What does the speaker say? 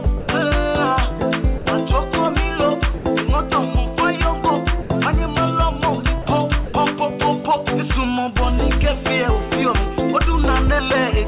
(no speech)